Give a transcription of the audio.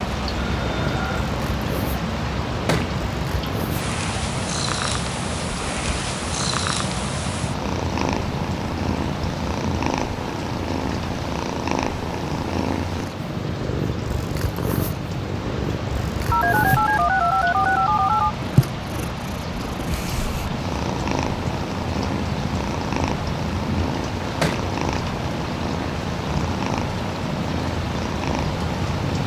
(no speech)